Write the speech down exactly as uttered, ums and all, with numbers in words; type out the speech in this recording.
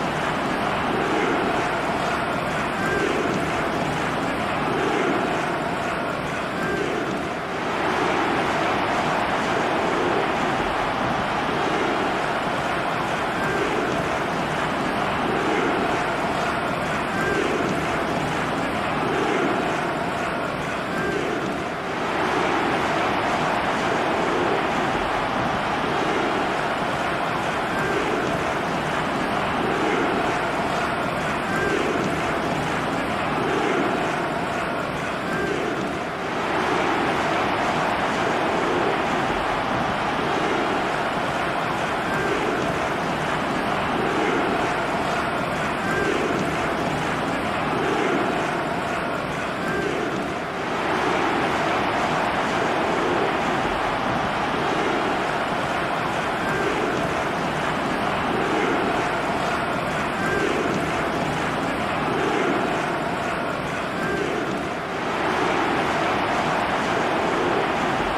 (no speech)